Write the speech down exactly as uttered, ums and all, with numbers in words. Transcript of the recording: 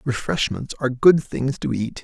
Refreshments are good things to eat